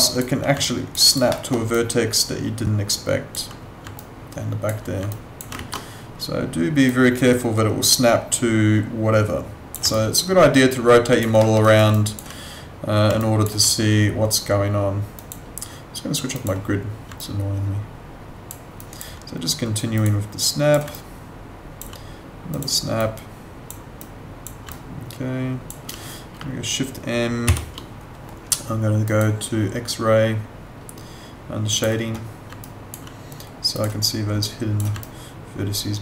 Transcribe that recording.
it can actually snap to a vertex that you didn't expect down the back there. So do be very careful that it will snap to whatever. So it's a good idea to rotate your model around in order to see what's going on. I'm just going to switch off my grid, it's annoying me. So just continuing with the snap, another snap. Okay, I'm going to go Shift M. I'm going to go to X-ray under shading, so I can see those hidden vertices